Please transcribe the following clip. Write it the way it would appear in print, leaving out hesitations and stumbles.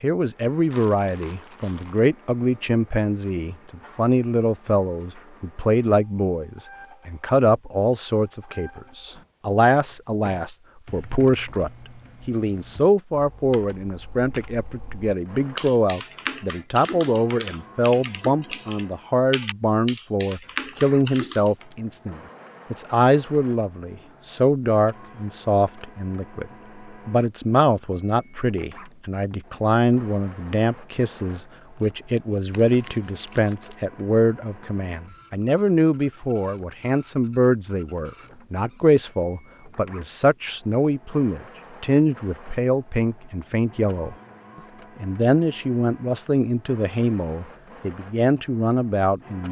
Here was every variety, from the great ugly chimpanzee to the funny little fellows who played like boys, and cut up all sorts of capers. Alas, alas, for poor Strut! He leaned so far forward in his frantic effort to get a big crow out that he toppled over and fell bump on the hard barn floor, killing himself instantly. Its eyes were lovely, so dark and soft and liquid. But its mouth was not pretty, and I declined one of the damp kisses which it was ready to dispense at word of command. I never knew before what handsome birds they were, not graceful, but with such snowy plumage, tinged with pale pink and faint yellow. And then as she went rustling into the haymow, they began to run about in